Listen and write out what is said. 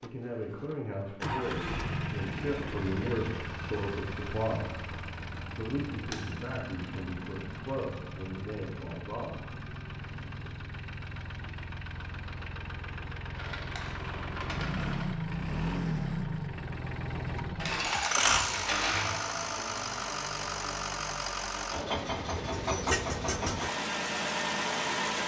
We can have a clearinghouse for goods and ship from the nearest source of supply. The least efficient factories can be put to close when the dam falls off.